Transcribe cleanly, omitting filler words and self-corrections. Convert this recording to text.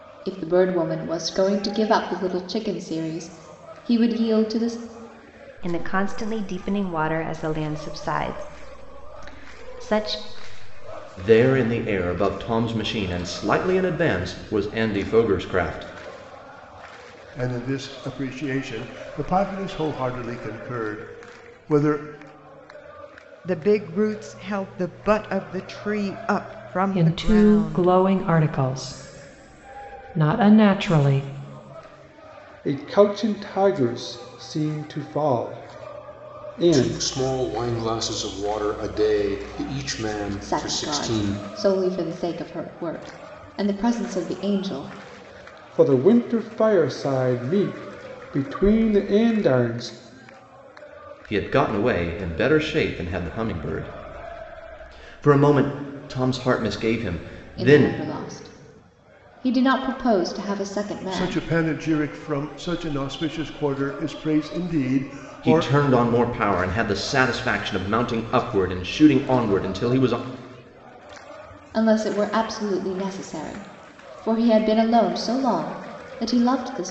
If the Bird Woman was going to give up the Little Chicken series, he would yield to this in the constantly deepening water as the land subsides. There in the air above Tom's machine and slightly in advance was Andy Foger's craft. And in this appreciation, the populace wholeheartedly concurred. Whether the big roots held the butt of the tree up from the ground. In 2 glowing articles. Not unnaturally. A couching tigers seemed to fall. And 2 small wine glasses of water a day to each man for 16. Solely for the sake of her work, and the presence of the angel. For the winter fireside meet between the andirons. He had gotten away in better shape than had the hummingbird. For a moment, Tom's heart misgave him. Then he did not propose to have a second man. Such a panegyric from such an auspicious quarter is praise indeed. He turned on more power and had the satisfaction of mounting upward and shooting onward until he was on. Unless it were absolutely necessary, for he had been alone so long that he loved this